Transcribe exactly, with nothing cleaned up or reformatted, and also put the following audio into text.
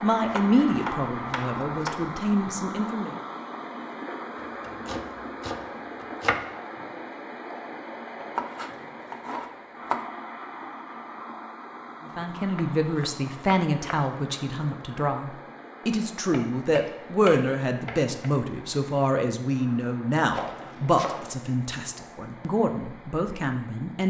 My immediate problem, however, was to obtain some information. I found Kennedy vigorously fanning a towel which he'd hung up to dry. It is true that Werner had the best motive so far as we know now, but it's a fantastic one. Gordon, both cameramen, and